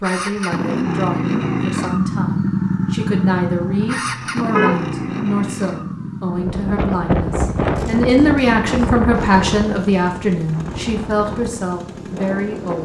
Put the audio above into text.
brightly lighted drawing for some time. She could neither read, nor write, nor sew, owing to her blindness. And in the reaction from her passion of the afternoon, she felt herself very old.